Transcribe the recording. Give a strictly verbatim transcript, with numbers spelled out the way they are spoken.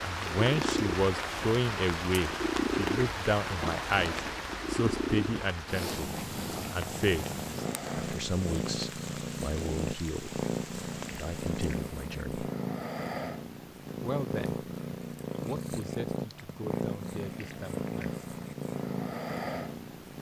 When she was going away, she looked down in my eyes, so steady and gentle, and said, "After some weeks, my wound healed, and I continued my journey." Well then, what possessed you to go down there this time of night?